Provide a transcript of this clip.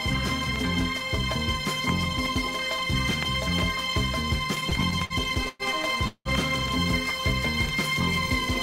(no speech)